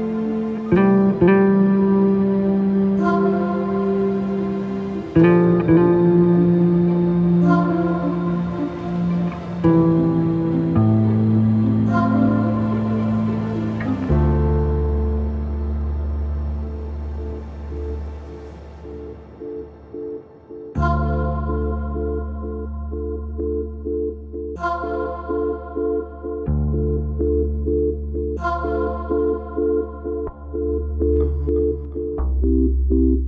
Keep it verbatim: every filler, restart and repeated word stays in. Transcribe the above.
(no speech)